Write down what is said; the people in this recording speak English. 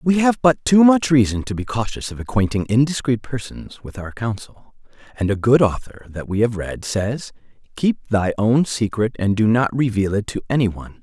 We have but too much reason to be cautious of acquainting indiscreet persons with our counsel, and a good author that we have read says, "Keep thy own secret and do not reveal it to anyone,